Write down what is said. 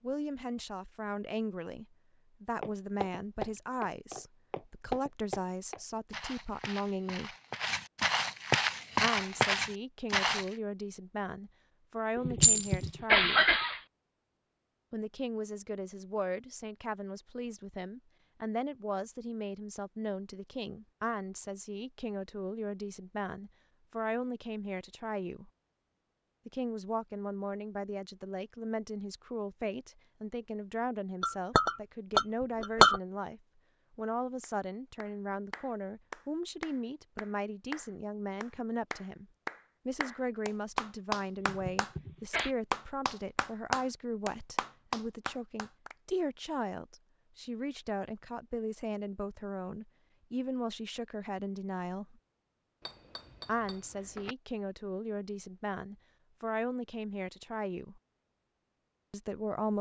William Henshaw frowned angrily. That was the man, but his eyes, the collector's eyes, sought the teapot longingly. "And," says he, "King O'Toole, you're a decent man, for I only came here to try you." When the king was as good as his word, Saint Kavin was pleased with him, and then it was that he made himself known to the king. "And," says he, "King O'Toole, you're a decent man, for I only came here to try you." The king was walking one morning by the edge of the lake, lamenting his cruel fate, and thinking of drowning himself, that could get no diversion in life, when all of a sudden, turning round the corner, whom should he meet but a mighty decent young man coming up to him. Mrs. Greggory must have divined in a way the spirit that prompted it, for her eyes grew wet, and with a choking "Dear child," she reached out and caught Billy's hand in both her own, even while she shook her head in denial. "And," says he, "King O'Toole, you're a decent man, for I only came here to try you." That were almost